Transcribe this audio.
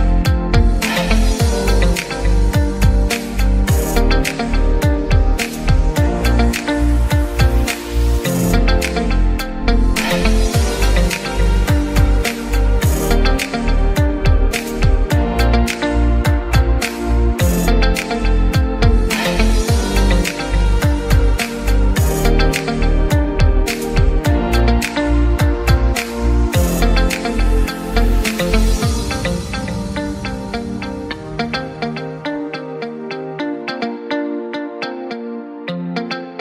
(no speech)